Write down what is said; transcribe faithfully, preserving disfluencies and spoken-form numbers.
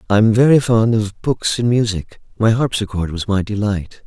I'm very fond of books and music. My harpsichord was my delight.